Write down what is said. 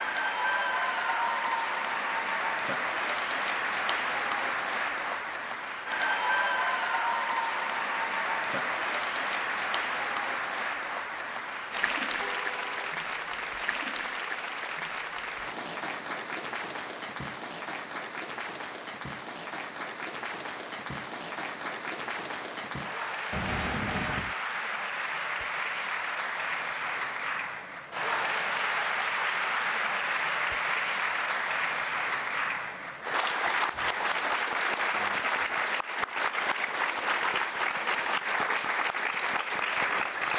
(no speech)